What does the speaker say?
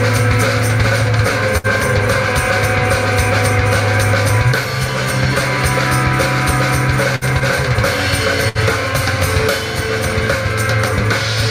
(no speech)